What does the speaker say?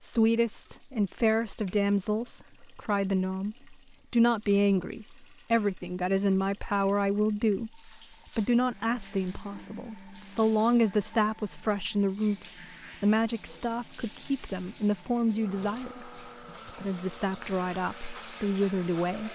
"Sweetest and fairest of damsels," cried the gnome, "do not be angry. Everything that is in my power I will do. But do not ask the impossible. So long as the sap was fresh in the roots, the magic stuff could keep them in the forms you desired. But as the sap dried up, they withered away,